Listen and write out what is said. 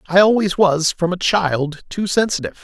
I always was, from a child, too sensitive.